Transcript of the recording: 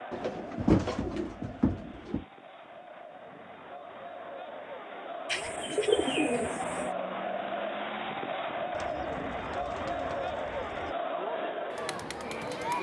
(no speech)